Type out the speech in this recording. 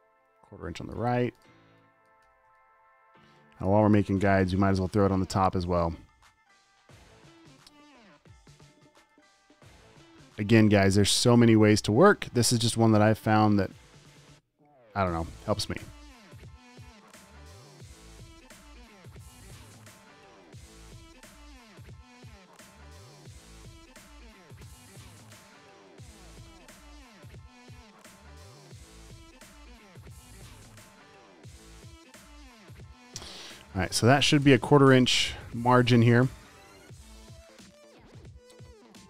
1/4 inch on the right. Now while we're making guides, we might as well throw it on the top as well. Again, guys, there's so many ways to work. This is just one that I've found that, I don't know, helps me. All right, so that should be a 1/4 inch margin here.